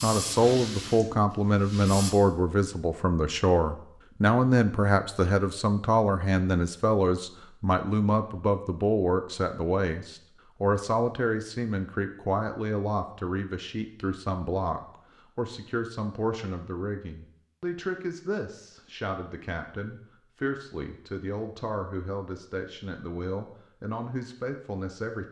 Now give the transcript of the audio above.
Not a soul of the full complement of men on board were visible from the shore. Now and then perhaps the head of some taller hand than his fellows might loom up above the bulwarks at the waist, or a solitary seaman creep quietly aloft to reeve a sheet through some block, or secure some portion of the rigging. "What trick is this?" shouted the captain, fiercely, to the old tar who held his station at the wheel, and on whose faithfulness everything